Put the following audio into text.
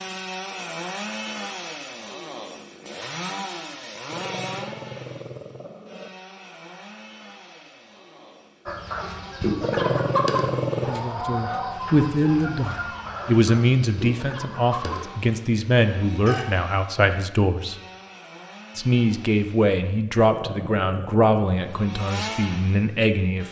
Within the dark. It was a means of defense and offense against these men who lurked now outside his doors. His knees gave way and he dropped to the ground, groveling at Quinton's feet in an agony of